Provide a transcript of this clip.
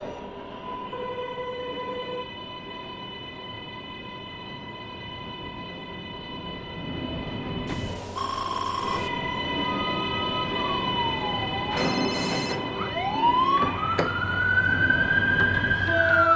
(no speech)